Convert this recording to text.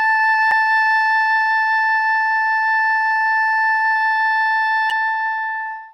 (no speech)